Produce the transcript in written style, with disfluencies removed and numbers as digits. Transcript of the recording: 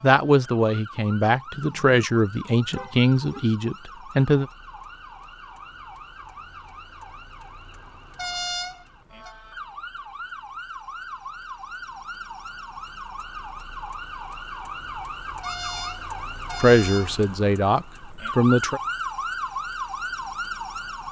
That was the way he came back to the treasure of the ancient kings of Egypt and to the... treasure, said Zadok, from the